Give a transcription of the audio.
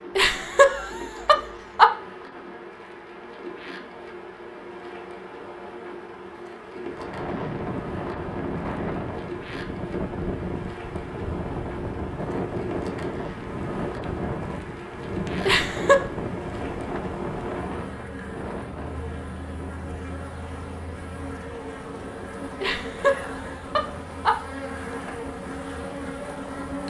(no speech)